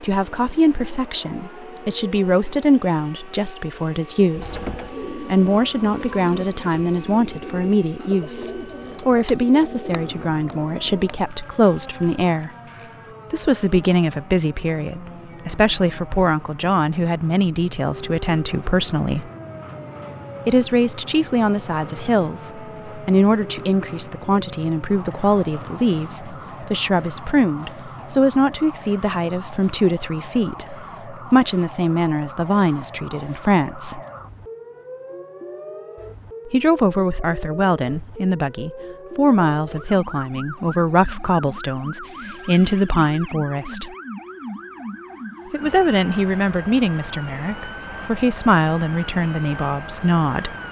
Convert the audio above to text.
To have coffee in perfection, it should be roasted and ground just before it is used, and more should not be ground at a time than is wanted for immediate use, or if it be necessary to grind more, it should be kept closed from the air. This was the beginning of a busy period, especially for poor Uncle John, who had many details to attend to personally. It is raised chiefly on the sides of hills, and in order to increase the quantity and improve the quality of the leaves, the shrub is pruned, so as not to exceed the height of from 2 to 3 feet, much in the same manner as the vine is treated in France. He drove over with Arthur Weldon, in the buggy, 4 miles of hill climbing over rough cobblestones into the pine forest. It was evident he remembered meeting Mr. Merrick, for he smiled and returned the nabob's nod.